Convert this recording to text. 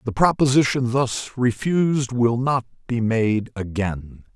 The proposition thus refused will not be made again.